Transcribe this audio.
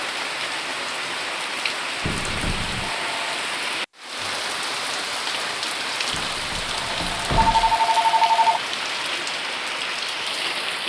(no speech)